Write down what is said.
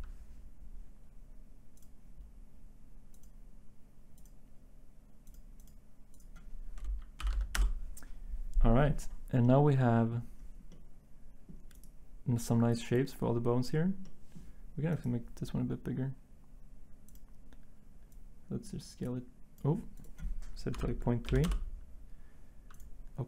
All right, and now we have some nice shapes for all the bones here. We can actually make this one a bit bigger. Let's just scale it. Oh, set it to like 0.3.